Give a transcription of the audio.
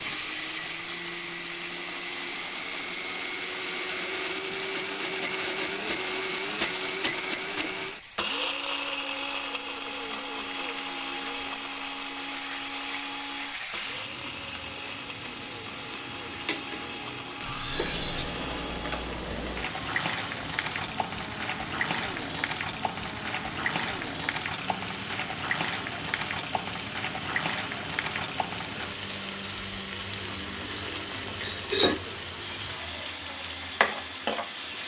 (no speech)